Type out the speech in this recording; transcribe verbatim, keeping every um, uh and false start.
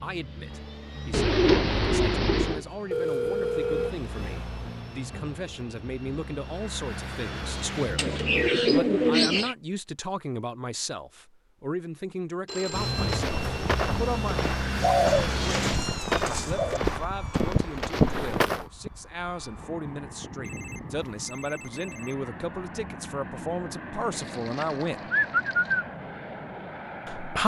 I admit, this expedition has already been a wonderfully good thing for me. These confessions have made me look into all sorts of things squarely. But I am not used to talking about myself, or even thinking directly about myself. Put on my... I slept from five twenty until twelve, six hours and forty minutes straight. Suddenly somebody presented me with a couple of tickets for a performance of Parsifal, and I went.